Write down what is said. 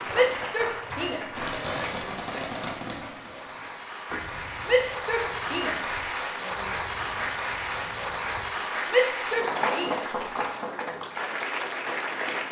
Mr. Penis. Mr. Penis. Mr. Penis.